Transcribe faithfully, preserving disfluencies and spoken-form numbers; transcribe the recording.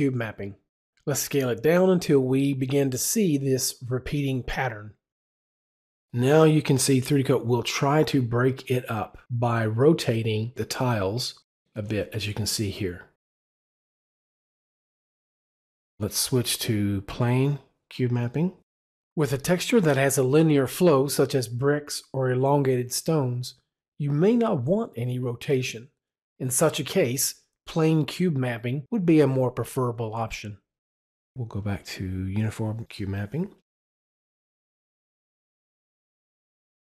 cube mapping. Let's scale it down until we begin to see this repeating pattern. Now you can see three D Coat will try to break it up by rotating the tiles a bit, as you can see here. Let's switch to plane cube mapping. With a texture that has a linear flow, such as bricks or elongated stones, you may not want any rotation. In such a case, plane cube mapping would be a more preferable option. We'll go back to uniform cube mapping.